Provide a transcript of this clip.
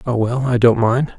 Oh well, I don't mind.